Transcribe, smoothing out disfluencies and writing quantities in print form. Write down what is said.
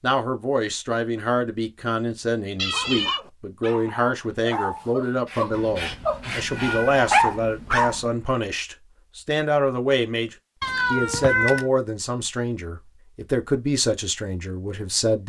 Now her voice, striving hard to be condescending and sweet, but growing harsh with anger, floated up from below. I shall be the last to let it pass unpunished. Stand out of the way, mate. He had said no more than some stranger, if there could be such a stranger, would have said